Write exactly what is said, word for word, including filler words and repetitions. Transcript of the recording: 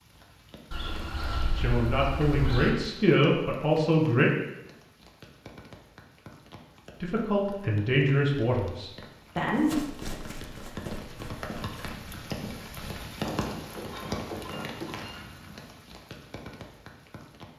Showing not only great skill, but also grit. Difficult and dangerous waters. Ben?